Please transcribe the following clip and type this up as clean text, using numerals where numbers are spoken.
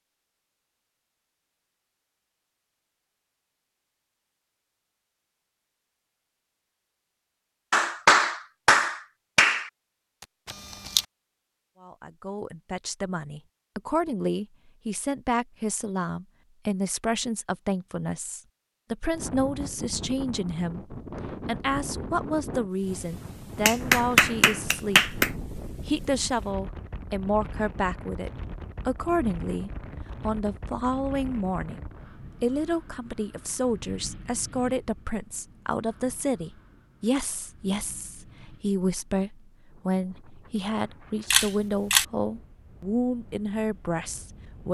while I go and fetch the money." Accordingly, he sent back his salam and expressions of thankfulness. The prince noticed this change in him and asked what was the reason. Then, while she is asleep, he took the shovel and marked her back with it. Accordingly, on the following morning, a little company of soldiers escorted the prince out of the city. "Yes, yes," he whispered when he had reached the window hole. "Wound in her breast